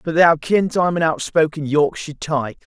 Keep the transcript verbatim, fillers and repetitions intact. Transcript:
but they have Chian Time and outspoken Yorkshire type.